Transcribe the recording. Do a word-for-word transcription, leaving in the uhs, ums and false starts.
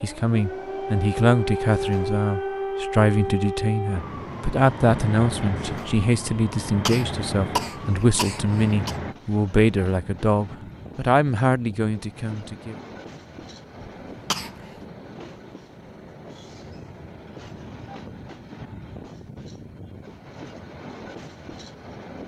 He's coming, and he clung to Catherine's arm, striving to detain her. But at that announcement, she hastily disengaged herself and whistled to Minnie, who obeyed her like a dog. But I'm hardly going to come to give...